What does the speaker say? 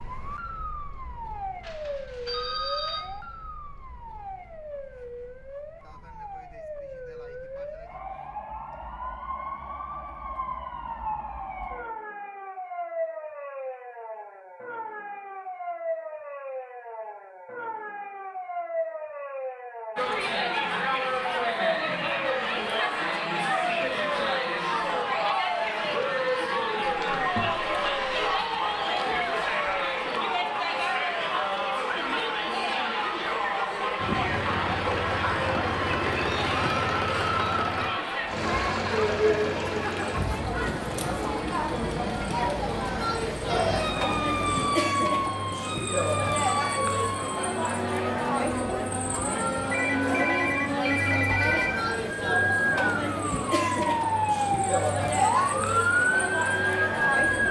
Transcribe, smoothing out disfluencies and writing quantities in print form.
(no speech)